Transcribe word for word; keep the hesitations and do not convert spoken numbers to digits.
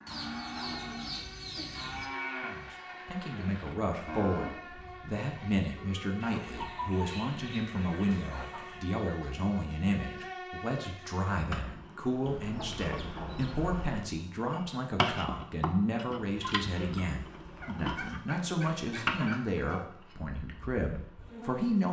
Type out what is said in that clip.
Thinking to make a rush forward. That minute, Mister Knightley, who was watching him from a window, the other was only an image, lets drive him, cool and steady, and poor Patsy drops like a cock and never raised his head again. Now, not so much as him there, pointing to Crib, for he knows